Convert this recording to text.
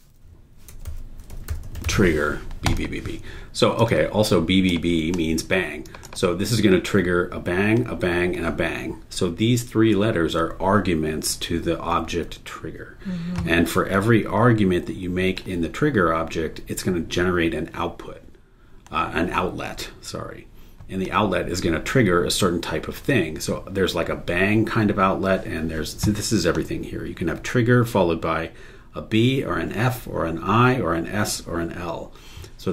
trigger BBBB. So, okay, also BBB means bang. So this is going to trigger a bang, and a bang. So these three letters are arguments to the object trigger. Mm-hmm. And for every argument that you make in the trigger object, it's going to generate an output, an outlet, sorry. And the outlet is going to trigger a certain type of thing. So there's like a bang kind of outlet, and so this is everything here. You can have trigger followed by a B or an F or an I or an S or an L.